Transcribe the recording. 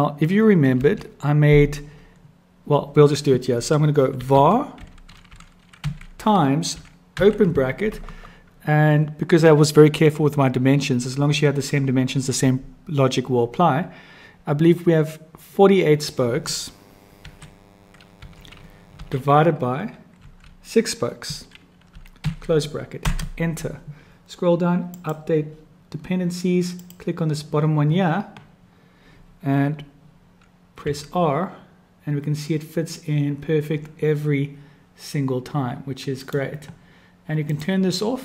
Now, if you remembered, I made, well, we'll just do it here. So I'm going to go var times open bracket, and because I was very careful with my dimensions, as long as you have the same dimensions, the same logic will apply. I believe we have 48 spokes divided by 6 spokes, close bracket, enter. Scroll down, update dependencies, click on this bottom one here, and press R, and we can see it fits in perfect every single time, which is great. And you can turn this off